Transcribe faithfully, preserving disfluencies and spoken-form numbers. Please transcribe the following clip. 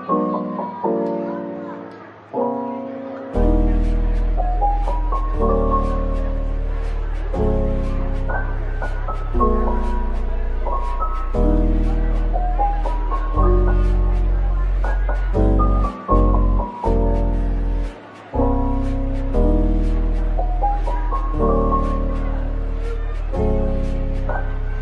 (no speech)